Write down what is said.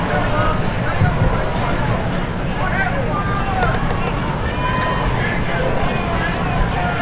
(no speech)